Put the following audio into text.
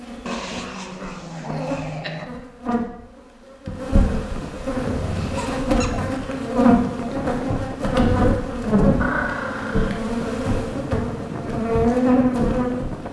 (no speech)